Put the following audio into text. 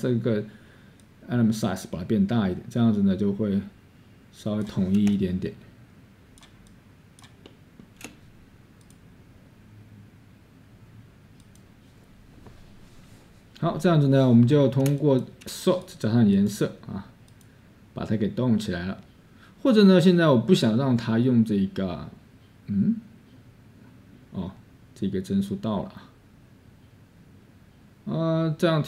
这个 element size 把它变大一点，这样子呢就会稍微统一一点点。好，这样子呢，我们就通过 sort 加上颜色啊，把它给动起来了。或者呢，现在我不想让它用这个，这个帧数到了。这样